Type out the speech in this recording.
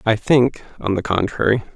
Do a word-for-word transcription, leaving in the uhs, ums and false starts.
I think, on the contrary,